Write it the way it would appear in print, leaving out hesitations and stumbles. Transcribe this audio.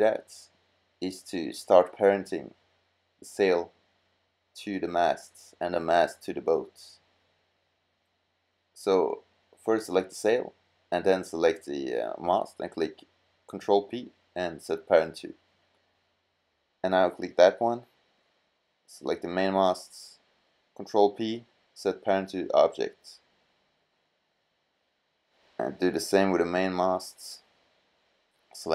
that is to start parenting the sail to the masts and the mast to the boats. So first select the sail and then select the mast and click Ctrl P and set parent to. And now click that one, select the main masts, Ctrl P, set parent to object. And do the same with the main masts.